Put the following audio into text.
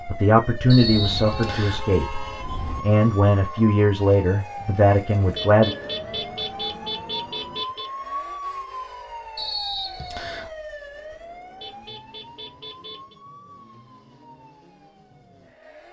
but the opportunity was suffered to escape. And when, a few years later, the Vatican would gladly...